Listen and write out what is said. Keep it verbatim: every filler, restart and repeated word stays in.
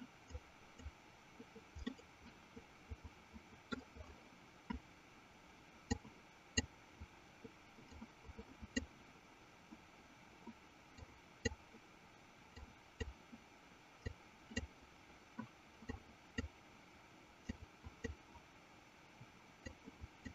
(no speech)